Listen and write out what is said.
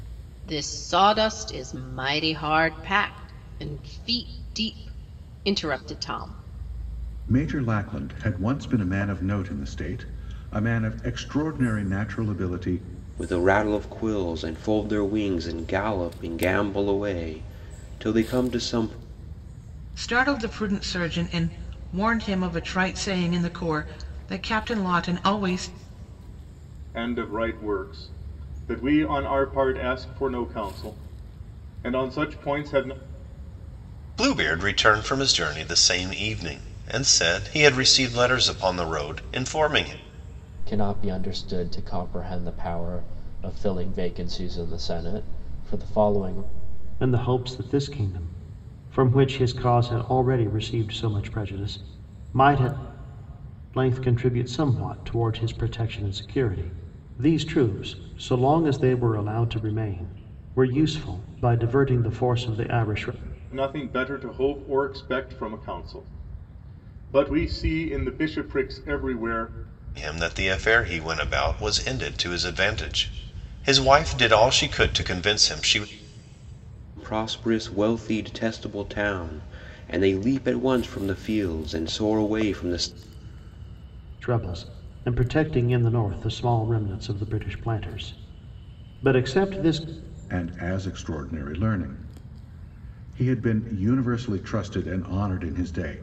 "This sawdust is mighty hard packed, and feet deep," interrupted Tom. Major Lackland had once been a man of note in the state, a man of extraordinary natural ability. With a rattle of quills, and fold their wings, and gallop and gambol away, till they come to some... startled the prudent surgeon, and warned him of a trite saying in the corps, that Captain Lawton always... and of right works, that we on our part ask for no counsel, and on such points have no... Bluebeard returned from his journey the same evening, and said he had received letters upon the road informing him. Cannot be understood to comprehend the power of filling vacancies in the Senate for the following, and the hopes that this kingdom, from which his cause had already received so much prejudice, might at length contribute somewhat toward his protection and security. These troops, so long as they were allowed to remain, were useful by diverting the force of the Irish. Nothing better to hope or expect from a council. But we see in the bishoprics everywhere him that the affair he went about was ended to his advantage. His wife did all she could to convince him she was prosperous, wealthy, detestable town, and they leap at once from the fields and soar away from the troubles, and protecting in the north the small remnants of the British planters. But except this and as extraordinary learning, he had been universally trusted and honored in his day.